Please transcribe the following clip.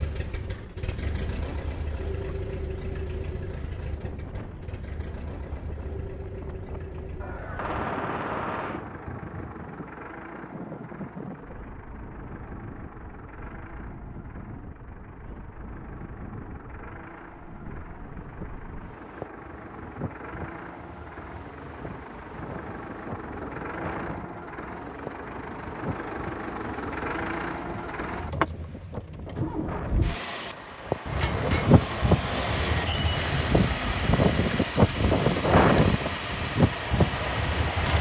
(no speech)